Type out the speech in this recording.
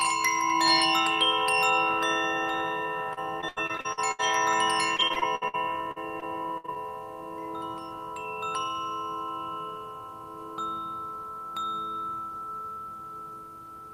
(no speech)